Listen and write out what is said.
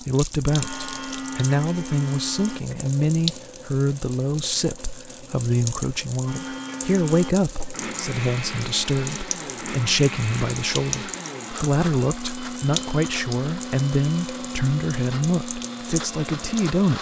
They looked about, and now the thing was sinking, and Minnie heard the low sip of the encroaching water. "Here, wake up," said Hansen, disturbed, and shaking him by the shoulder. The latter looked, not quite sure, and then turned her head and looked. "Fixed like a T, don't it?"